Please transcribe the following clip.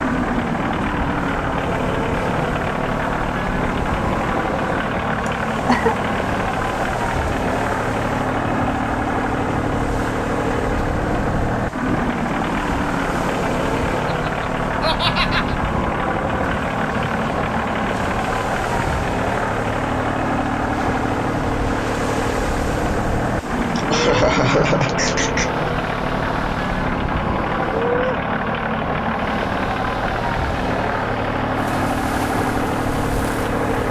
(no speech)